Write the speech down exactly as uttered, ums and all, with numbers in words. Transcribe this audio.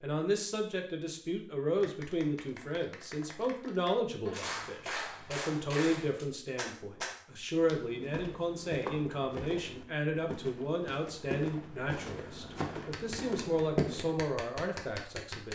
and on this subject a dispute arose between the two friends, since both were knowledgeable about fish, but from totally different standpoints. Assuredly, Ned and Conseil, in combination, added up to one outstanding naturalist. But this seems more like the Sommerard Artifacts exhibition